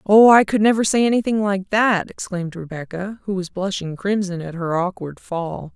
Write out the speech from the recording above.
"Oh, I could never say anything like that," exclaimed Rebecca, who was blushing crimson at her awkward fall.